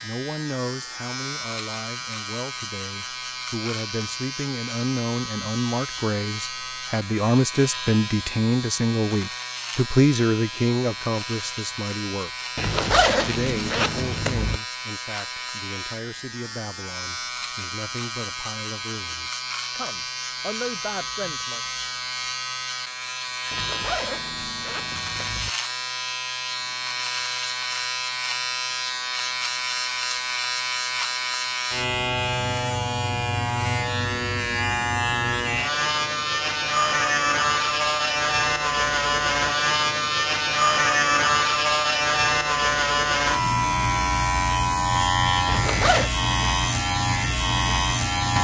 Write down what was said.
No one knows how many are alive and well today who would have been sleeping in unknown and unmarked graves had the armistice been detained a single week. To please her, the king accomplished this mighty work. Today, the whole thing, in fact, the entire city of Babylon, is nothing but a pile of ruins. Come, are no bad friends, Mike.